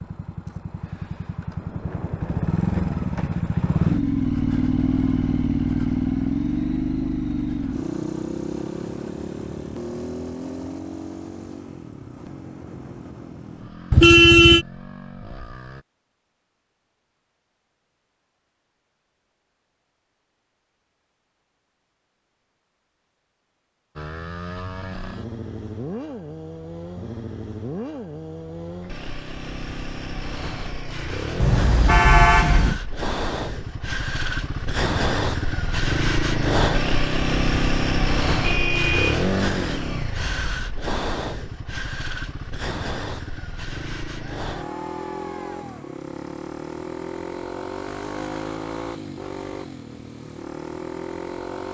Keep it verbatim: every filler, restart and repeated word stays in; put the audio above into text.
(no speech)